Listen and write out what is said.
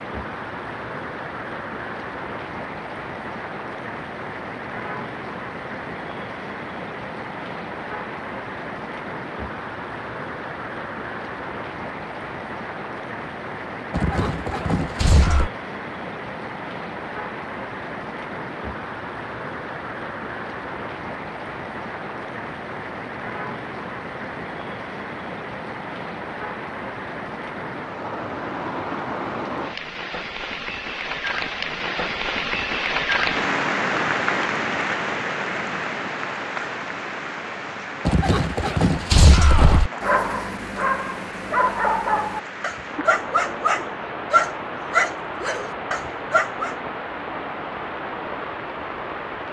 (no speech)